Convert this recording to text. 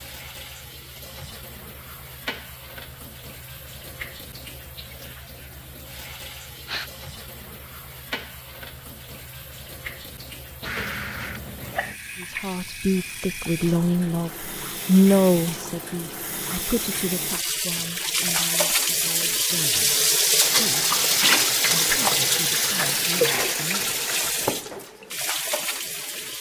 His heart beat thick with longing love. "No," said he, "I put you to the tax ground, and I let you go